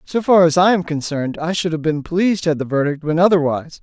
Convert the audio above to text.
So far as I am concerned, I should have been pleased had the verdict been otherwise.